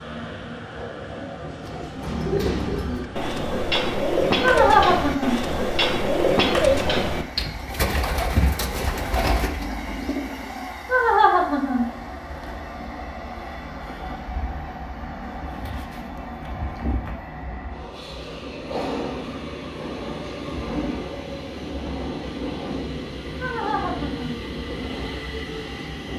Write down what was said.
(no speech)